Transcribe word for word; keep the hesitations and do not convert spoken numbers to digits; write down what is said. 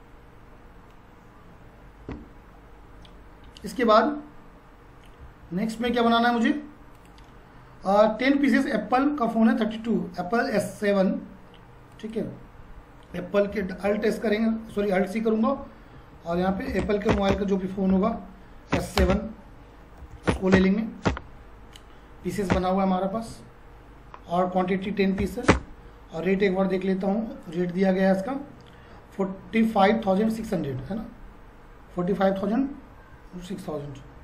इसके बाद नेक्स्ट में क्या बनाना है मुझे, टेन पीसेस एप्पल का फोन है thirty two, Apple S seven, ठीक है। एप्पल के अल्ट एस करेंगे, सॉरी अल्ट सी करूंगा, और यहाँ पे एप्पल के मोबाइल का जो भी फोन होगा एस सेवन उसको ले लेंगे। पीसेस बना हुआ है हमारे पास और क्वांटिटी टेन पीस है। और रेट एक बार देख लेता हूँ, रेट दिया गया है इसका forty five thousand six hundred है ना, forty five thousand six thousand